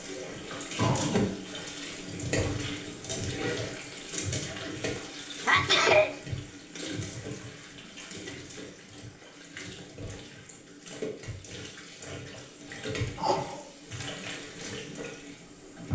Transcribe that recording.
(no speech)